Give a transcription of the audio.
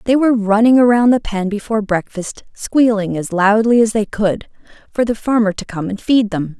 They were running around the pen before breakfast, squealing as loudly as they could, for the farmer to come and feed them.